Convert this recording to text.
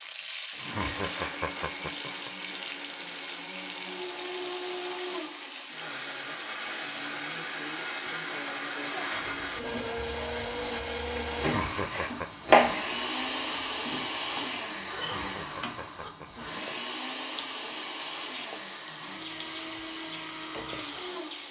(no speech)